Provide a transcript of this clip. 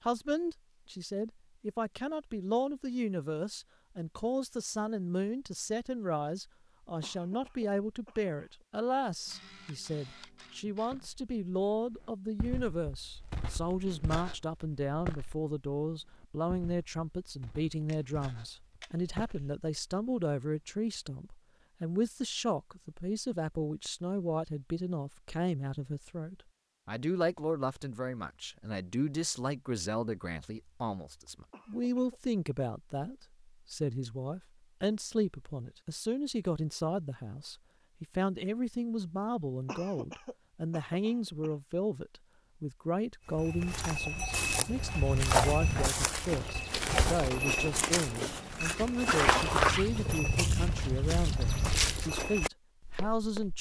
"Husband," she said, "if I cannot be Lord of the universe and cause the sun and moon to set and rise, I shall not be able to bear it." "Alas," he said, "she wants to be Lord of the universe." Soldiers marched up and down before the doors, blowing their trumpets and beating their drums. And it happened that they stumbled over a tree stump, and with the shock the piece of apple which Snow White had bitten off came out of her throat. "I do like Lord Lufton very much, and I do dislike Griselda Grantley almost as much." "We will think about that," said his wife, "and sleep upon it." As soon as he got inside the house, he found everything was marble and gold, and the hangings were of velvet, with great golden tassels. Next morning the wife woke up first. The day was just dawning, and from her bed she could see the beautiful country around her. At his feet, houses and